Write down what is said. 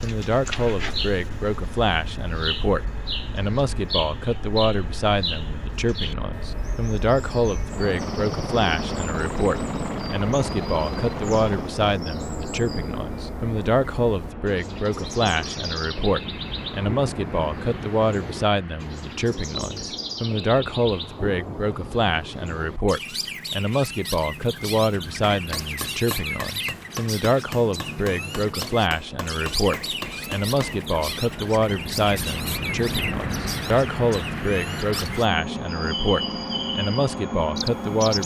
From the dark hull of the brig broke a flash and a report, and a musket ball cut the water beside them with a chirping noise. From the dark hull of the brig broke a flash and a report, and a musket ball cut the water beside them with a chirping noise. From the dark hull of the brig broke a flash and a report, and a musket ball cut the water beside them with a chirping noise. From the dark hull of the brig broke a flash and a report, and a musket ball cut the water beside them with a chirping noise. From the dark hull of the brig broke a flash and a report, and a musket ball cut the water beside them with a chirping noise. The dark hull of the brig broke a flash and a report, and a musket ball cut the water